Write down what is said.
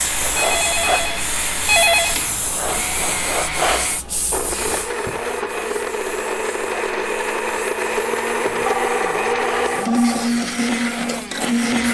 (no speech)